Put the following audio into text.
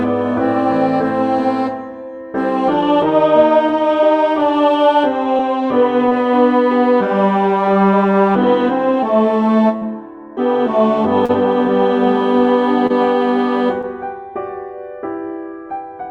(no speech)